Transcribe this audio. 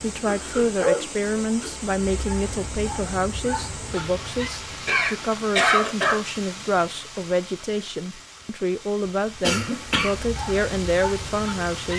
He tried further experiments by making little paper houses or boxes to cover a certain portion of grass or vegetation. All about them, dotted here and there with farmhouses.